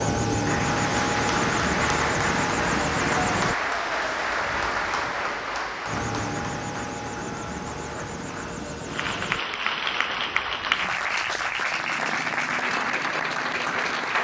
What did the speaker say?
(no speech)